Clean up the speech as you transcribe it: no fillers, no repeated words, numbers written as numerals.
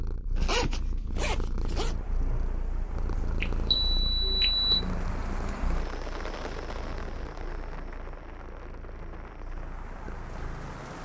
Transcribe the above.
(no speech)